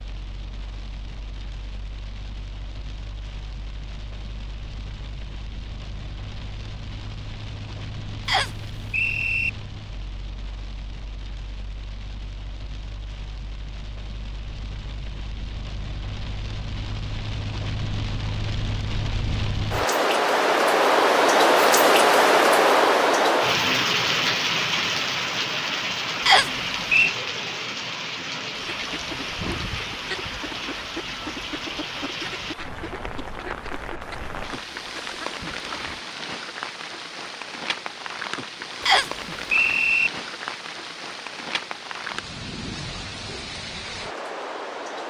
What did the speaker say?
(no speech)